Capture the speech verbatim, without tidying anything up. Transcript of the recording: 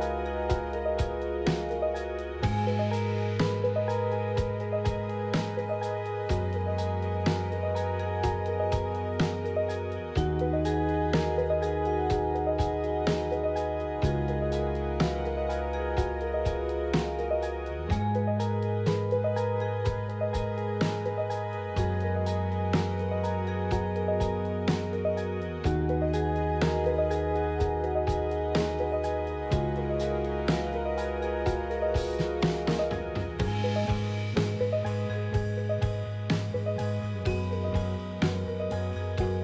(no speech)